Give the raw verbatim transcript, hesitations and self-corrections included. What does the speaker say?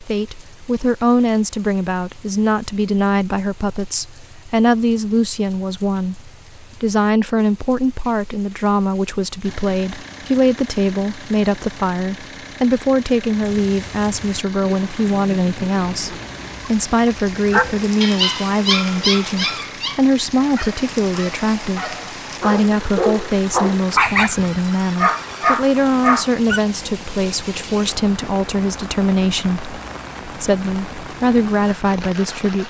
Fate, with her own ends to bring about, is not to be denied by her puppets, and of these Lucian was one. Designed for an important part in the drama which was to be played, she laid the table, made up the fire, and before taking her leave asked Mister Berwin if he wanted anything else. In spite of her grief, her demeanour was lively and engaging, and her smile particularly attractive, lighting up her whole face in the most fascinating manner. But later on certain events took place which forced him to alter his determination, said Lee, rather gratified by this tribute